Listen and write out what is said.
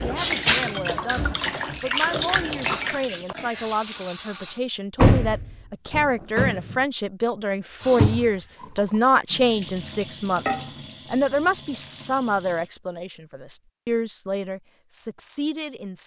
They have a jam where I've done that, but my long years of training in psychological interpretation told me that a character and a friendship built during 40 years does not change in 6 months, and that there must be some other explanation for this. Years later, succeeded in